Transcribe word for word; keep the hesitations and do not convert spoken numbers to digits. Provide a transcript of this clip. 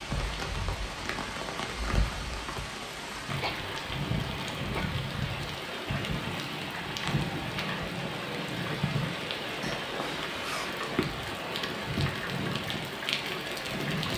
(no speech)